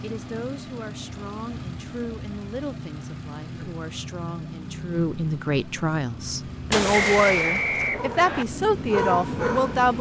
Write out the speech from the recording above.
It is those who are strong and true in the little things of life who are strong and true in the great trials. An old warrior. If that be so, Theodulf, wilt thou